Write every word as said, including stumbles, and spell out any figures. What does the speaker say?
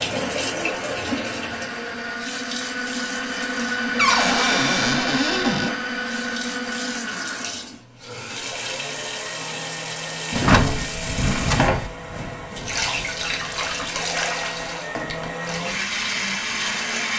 (no speech)